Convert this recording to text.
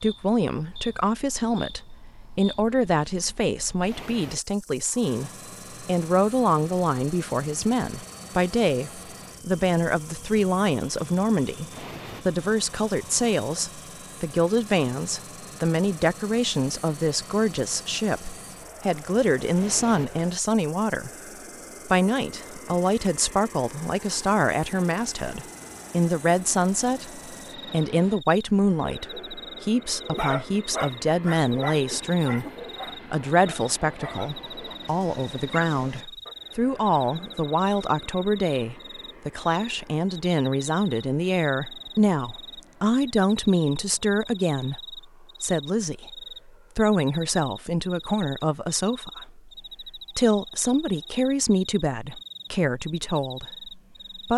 Duke William took off his helmet in order that his face might be distinctly seen, and rode along the line before his men. By day, the banner of the 3 Lions of Normandy, the diverse colored sails, the gilded vans, the many decorations of this gorgeous ship, had glittered in the sun and sunny water. By night, a light had sparkled like a star at her masthead. In the red sunset and in the white moonlight, heaps upon heaps of dead men lay strewn, a dreadful spectacle, all over the ground. Through all the wild October day, the clash and din resounded in the air. "Now, I don't mean to stir again," said Lizzie, throwing herself into a corner of a sofa, "till somebody carries me to bed. Care to be told.